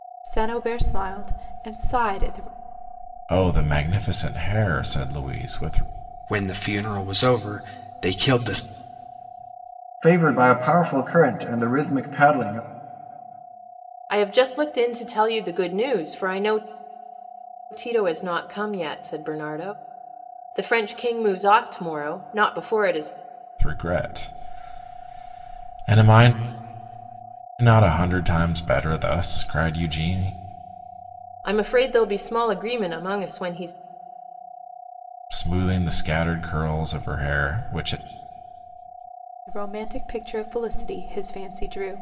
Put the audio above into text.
St. Aubert smiled, and sighed at the... "Oh, the magnificent hair!" said Louise, When the funeral was over, they killed the... Favored by a powerful current and the rhythmic paddling. "I have just looked in to tell you the good news, for I know Tito has not come yet," said Bernardo. "The French king moves off tomorrow, not before it is..." Regret. "And am I not 100 times better thus?" cried Eugene. "I'm afraid there'll be small agreement among us when he's..." Smoothing the scattered curls of her hair, which... The romantic picture of felicity his fancy drew.